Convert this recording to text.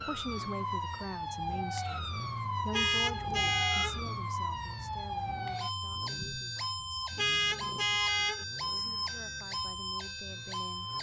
pushing his way through the crowds in Main Street. Young George Willard concealed himself in the stairway leading to Dr. Levey's office. He seemed purified by the mood they had been in.